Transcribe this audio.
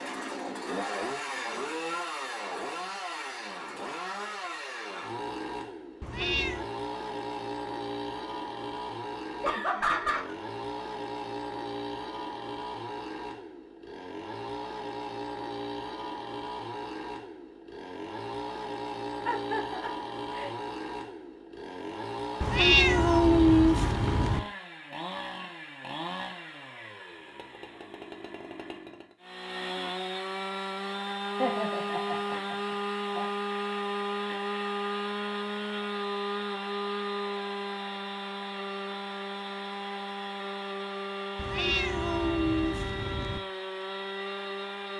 (no speech)